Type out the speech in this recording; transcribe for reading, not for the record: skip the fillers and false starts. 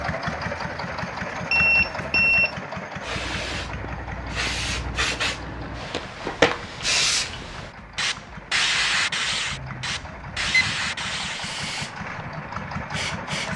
(no speech)